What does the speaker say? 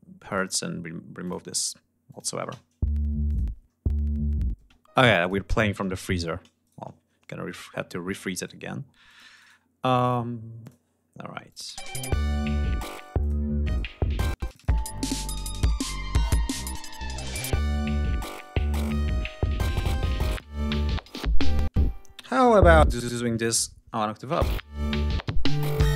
Hertz and remove this whatsoever. Oh yeah, we're playing from the freezer. Well, gonna have to refreeze it again. All right. How about doing this on octave up?